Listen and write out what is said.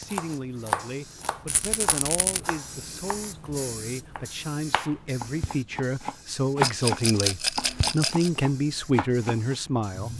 exceedingly lovely, but better than all is the soul's glory that shines through every feature so exultingly. Nothing can be sweeter than her smile.